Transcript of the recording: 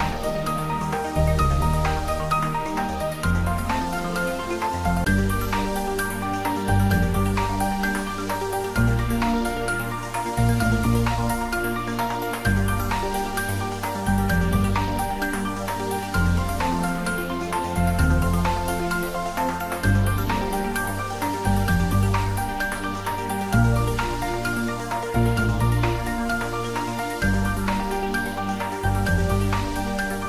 (no speech)